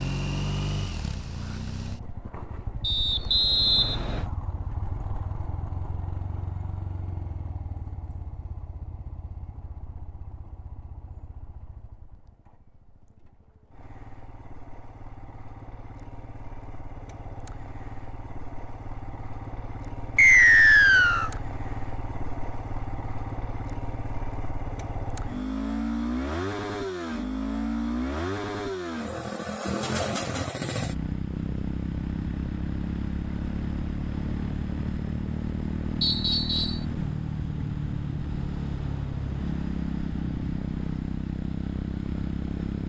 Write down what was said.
(no speech)